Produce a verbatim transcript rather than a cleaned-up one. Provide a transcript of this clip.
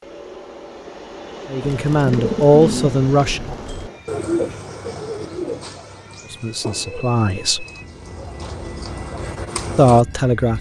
Taking command of all southern Russia. And supplies. Tsar telegraphed